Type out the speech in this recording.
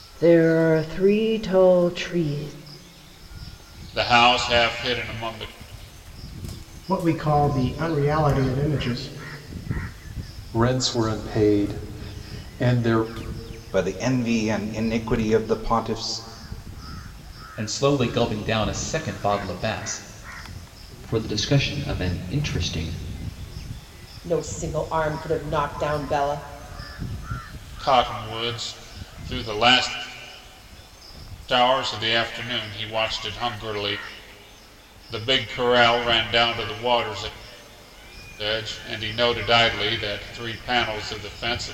There are 3 tall trees. The house half hidden among the... what we call the unreality of images. Rents were unpaid, and they're... by the envy and iniquity of the pontiffs. And slowly gulping down a second bottle of Bass. For the discussion of an interesting... No single arm could have knocked down Bella. Cottonwoods, through the last hours of the afternoon, he watched it hungrily. The big corral ran down to the water's edge, and he noted idly that 3 panels of the fence